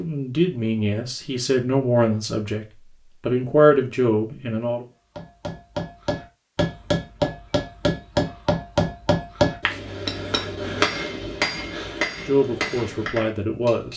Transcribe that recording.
did mean yes, he said no more on the subject, but inquired of Job in an audible. Job, of course, replied that it was.